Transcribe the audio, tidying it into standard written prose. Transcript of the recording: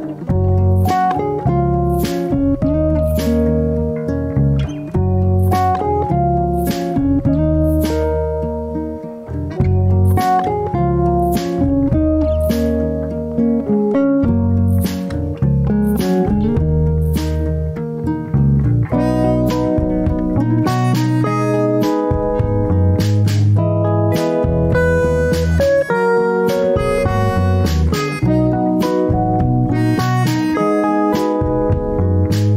(no speech)